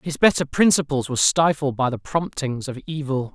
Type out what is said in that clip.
His better principles were stifled by the promptings of evil.